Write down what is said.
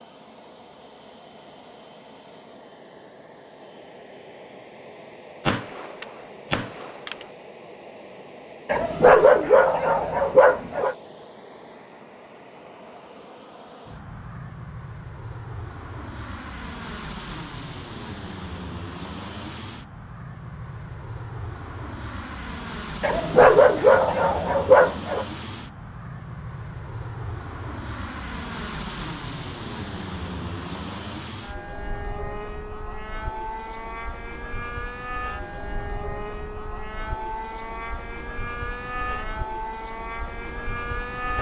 (no speech)